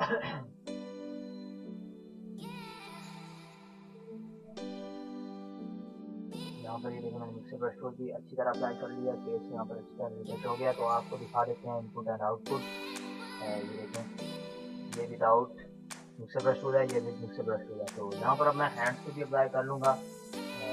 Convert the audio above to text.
यहाँ पर ये देखिए मैंने मिक्सर ब्रश टूल भी अच्छी तरह अप्लाई कर लिया, फेस यहाँ पर अच्छी तरह रिजेक्ट हो गया। तो आपको दिखा देते हैं इनपुट एंड आउटपुट। ये देखें, ये विदाउट मिक्सर ब्रश टूल है, ये भी मिक्सर ब्रश टूल है। तो यहाँ पर अब मैं हैंड्स पे भी अप्लाई कर लूँगा।